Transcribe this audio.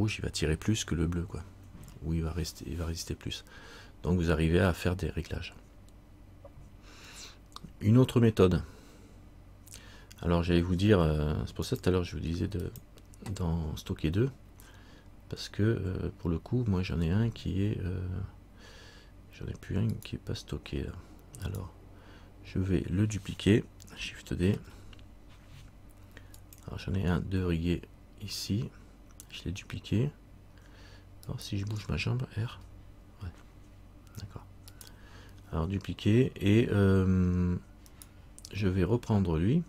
rouge il va tirer plus que le bleu, quoi. Ou il va résister plus. Donc vous arrivez à faire des réglages. Une autre méthode. Alors j'allais vous dire, c'est pour ça tout à l'heure je vous disais d'en stocker 2. Parce que pour le coup, moi j'en ai un qui est... j'en ai plus un qui est pas stocké là. Alors je vais le dupliquer, Shift D. Alors j'en ai un de rigué ici, je l'ai dupliqué. Alors si je bouge ma jambe, R, ouais, d'accord. Alors dupliquer, et je vais reprendre lui,